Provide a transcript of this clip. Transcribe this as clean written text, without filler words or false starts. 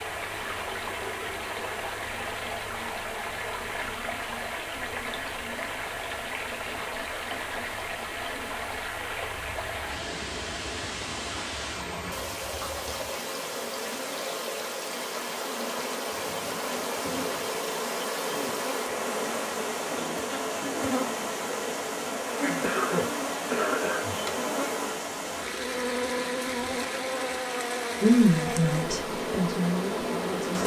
Right.